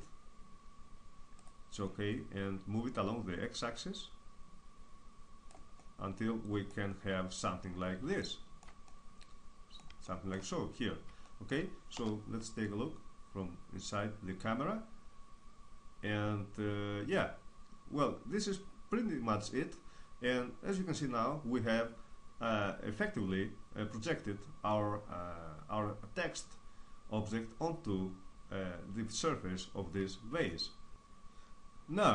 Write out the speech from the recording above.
It's okay, and move it along the x-axis until we can have something like this, something like so here. Okay, so let's take a look from inside the camera, and yeah, well, this is pretty much it. And as you can see now, we have effectively projected our text object onto the surface of this vase. Now